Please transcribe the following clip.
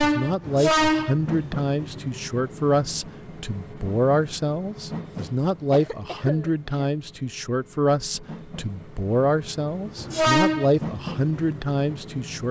not life 100 times too short for us to bore ourselves? Is not life 100 times too short for us to bore ourselves? Is not life 100 times too short?